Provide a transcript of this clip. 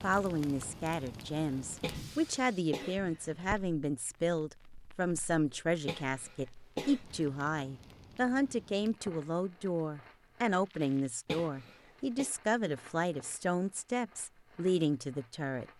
Following the scattered gems, which had the appearance of having been spilled from some treasure casket heaped too high, the hunter came to a low door, and opening this door, he discovered a flight of stone steps leading to the turret.